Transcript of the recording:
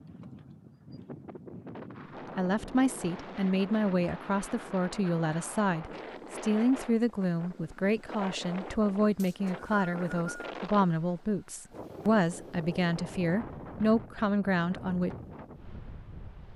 I left my seat and made my way across the floor to Yoletta's side, stealing through the gloom with great caution to avoid making a clatter with those abominable boots. I began to fear, no common ground on which